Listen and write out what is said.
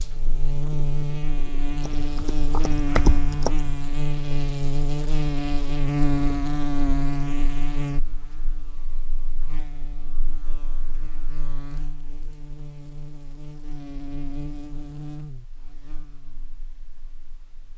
(no speech)